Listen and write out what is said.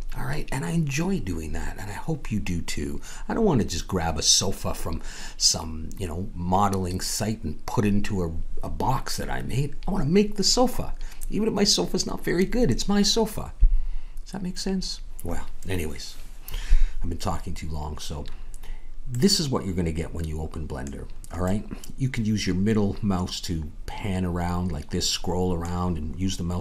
All right, and I enjoy doing that, and I hope you do too. I don't want to just grab a sofa from some, modeling site and put it into a box that I made. I want to make the sofa. Even if my sofa's not very good, it's my sofa. Does that make sense? Well, anyways, I've been talking too long, so this is what you're going to get when you open Blender. All right, you can use your middle mouse to pan around like this, scroll around, and use the mouse